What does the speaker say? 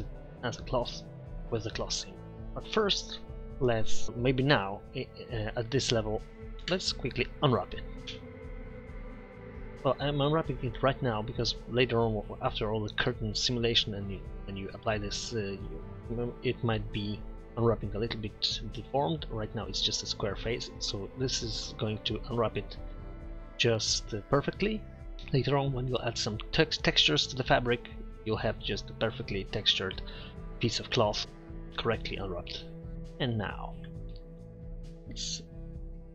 as a class with the class scene. But first, let's maybe now at this level, let's quickly unwrap it. Well, I'm unwrapping it right now because later on, after all the curtain simulation and you apply this, it might be unwrapping a little bit deformed. Right now it's just a square face, so this is going to unwrap it just perfectly. Later on, when you'll add some textures to the fabric, you'll have just a perfectly textured piece of cloth correctly unwrapped. And now let's